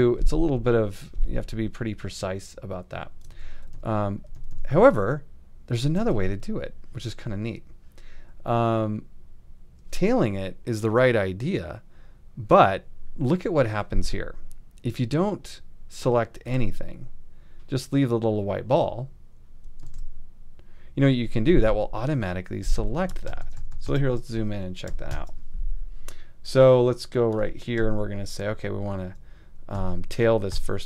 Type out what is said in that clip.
It's a little bit of, you have to be pretty precise about that. However, there's another way to do it, which is kind of neat. Tailing it is the right idea, but look at what happens here. If you don't select anything, just leave the little white ball, you know what you can do? That will automatically select that. So here, let's zoom in and check that out. So let's go right here, and we're going to say, okay, we want to tail this first